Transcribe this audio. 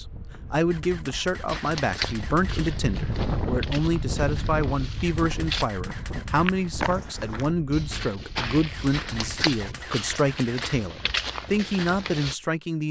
I would give the shirt off my back to be burnt into tinder, were it only to satisfy one feverish inquirer how many sparks at one good stroke a good flint and steel could strike into the tailor. Think ye not that in striking these